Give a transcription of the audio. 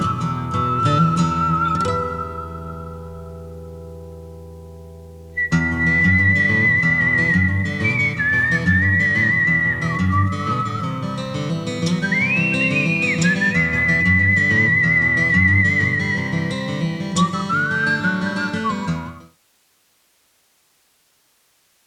(no speech)